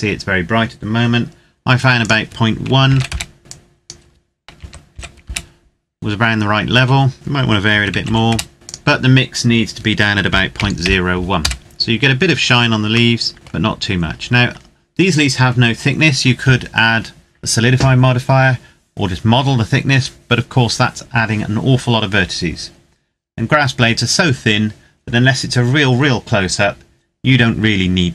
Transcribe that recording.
See, it's very bright at the moment. I found about 0.1 was around the right level. You might want to vary it a bit more, but the mix needs to be down at about 0.01. So you get a bit of shine on the leaves, but not too much. Now, these leaves have no thickness. You could add a solidify modifier or just model the thickness, but of course that's adding an awful lot of vertices. And grass blades are so thin that unless it's a real close-up, you don't really need